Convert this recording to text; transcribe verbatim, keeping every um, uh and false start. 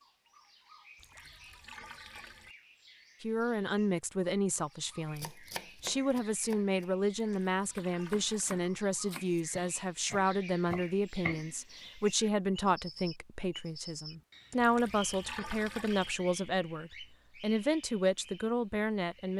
Pure and unmixed with any selfish feeling. She would have as soon made religion the mask of ambitious and interested views as have shrouded them under the opinions which she had been taught to think patriotism. Now in a bustle to prepare for the nuptials of Edward, an event to which the good old baronet and